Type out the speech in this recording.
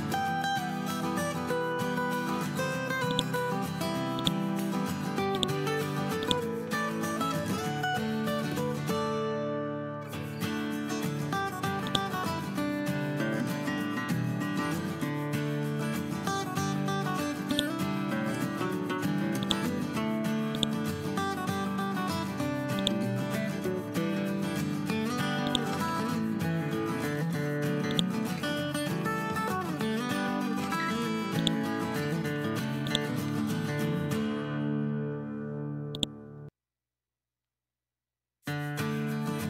(no speech)